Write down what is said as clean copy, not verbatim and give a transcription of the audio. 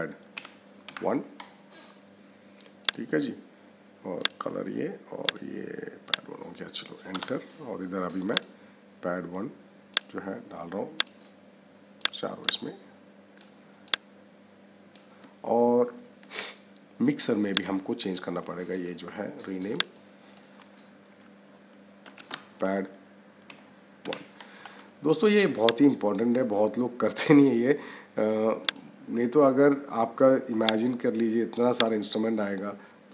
1, ठीक है जी, और कलर ये, और ये पैड 1 हो गया। चलो एंटर, और इधर अभी मैं पैड 1 जो है डाल रहा हूँ चारों इसमें। और मिक्सर में भी हमको चेंज करना पड़ेगा, ये जो है रीनेम पैड 1। दोस्तों ये बहुत ही इम्पोर्टेंट है, बहुत लोग करते नहीं है ये, नहीं तो अगर आपका इमेजिन कर लीजिए इतना सारा इंस्ट्रूमेंट आएगा